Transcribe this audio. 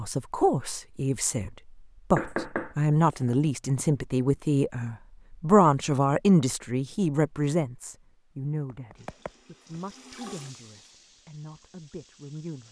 Of course, Eve said. But I am not in the least in sympathy with the, branch of our industry he represents. You know, Daddy, it's much too dangerous and not a bit remunerative.